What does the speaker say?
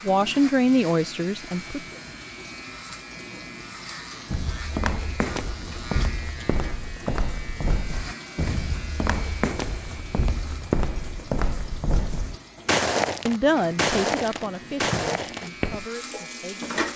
Wash and drain the oysters and put when done, take it up on a fish dish and cover it with egg.